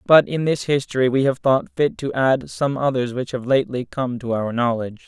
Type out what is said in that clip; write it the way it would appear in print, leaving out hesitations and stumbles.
but in this history we have thought fit to add some others which have lately come to our knowledge.